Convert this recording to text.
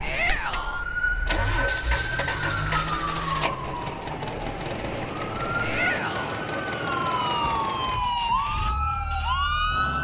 (no speech)